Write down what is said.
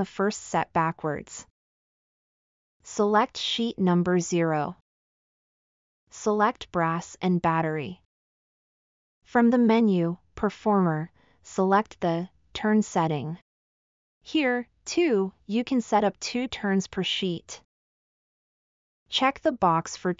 the first set backwards. Select sheet number 0. Select brass and battery. From the menu, Performer, select the turn setting. Here, too, you can set up 2 turns per sheet. Check the box for